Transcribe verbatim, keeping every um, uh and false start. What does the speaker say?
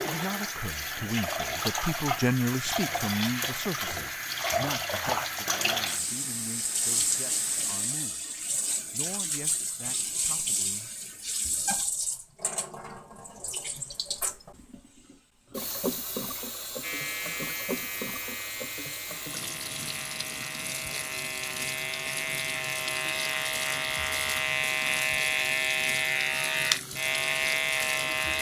It now occurs to Wingfield that people generally speak from the surfaces, not the depths of the land, even when those depths are moved. Nor yet that possibly...